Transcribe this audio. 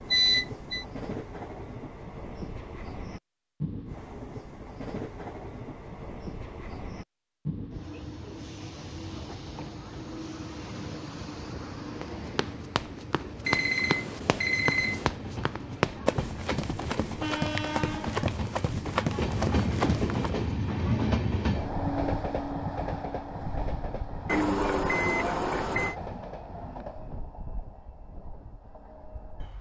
(no speech)